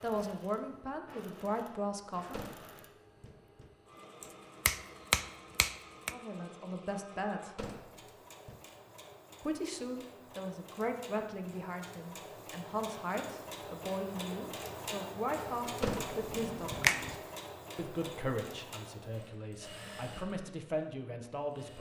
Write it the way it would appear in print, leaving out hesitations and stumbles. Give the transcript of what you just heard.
There was a warming pan with a bright brass cover. Covered on the best bed. Pretty soon there was a great rattling behind him, and Hans Heydt, a boy he knew, drove right past him with his dog. With good courage, answered Hercules. I promise to defend you against all this